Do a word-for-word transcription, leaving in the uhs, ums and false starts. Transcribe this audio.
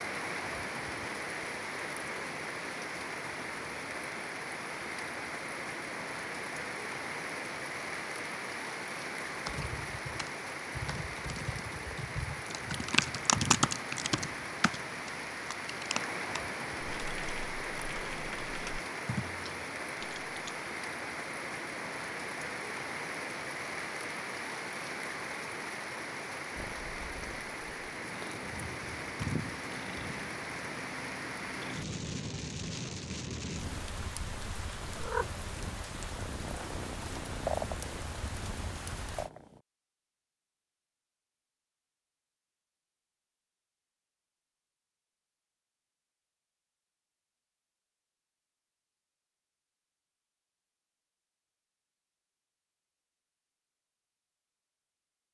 (no speech)